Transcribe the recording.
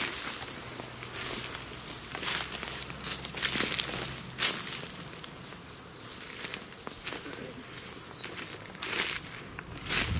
(no speech)